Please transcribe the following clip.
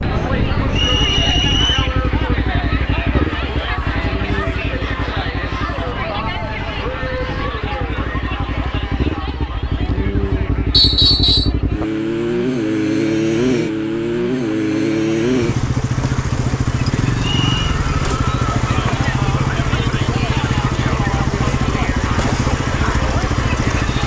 (no speech)